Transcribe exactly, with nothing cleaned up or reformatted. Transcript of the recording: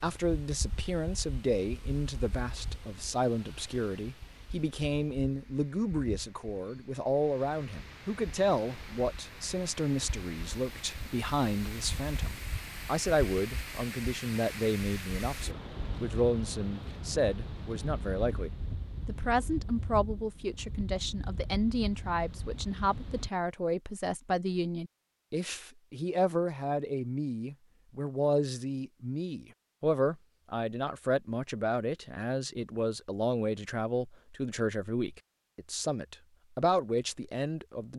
After the disappearance of day into the vast of silent obscurity, he became in lugubrious accord with all around him. Who could tell what sinister mysteries lurked behind this phantom? I said I would, on condition that they made me an officer, which Rawlinson said was not very likely. The present and probable future condition of the Indian tribes which inhabit the territory possessed by the Union. If he ever had a me, where was the me? However, I did not fret much about it, as it was a long way to travel to the church every week, its summit, about which the end of the